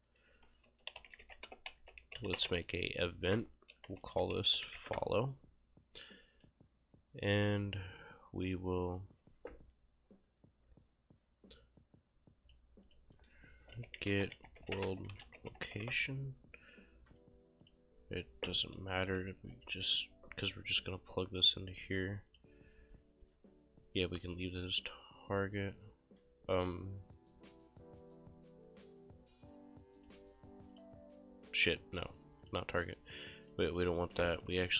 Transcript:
Let's make a event. We'll call this follow, and we will get world location. It doesn't matter if we just, because we're just gonna plug this into here. Yeah, we can leave this target. Shit, no, not target. Wait, we don't want that. We actually